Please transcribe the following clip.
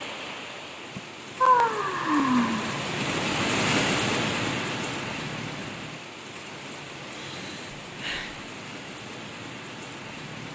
(no speech)